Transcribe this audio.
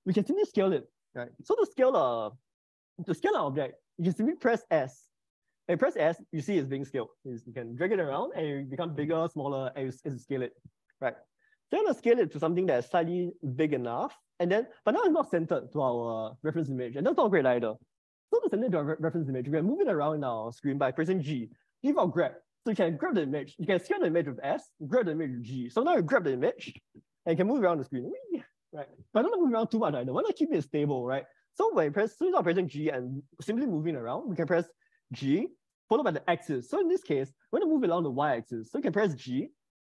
we can simply scale it, right? So to scale an object, you can simply press S. And press S, you see it's being scaled. You can drag it around and it becomes bigger, smaller, and you scale it, right? So I'm going to scale it to something that's slightly big enough, and then, but now it's not centered to our reference image, and that's not great either. So to center to our reference image, we can move it around in our screen by pressing G. G for grab. So you can grab the image, you can scale the image with S, grab the image with G. So now you grab the image, and you can move around the screen, right? But don't move around too much either. Why not keep it stable, right? So when you press, so you're pressing G and simply moving around, we can press G, followed by the axis. So in this case, we're going to move along the y-axis. So you can press G,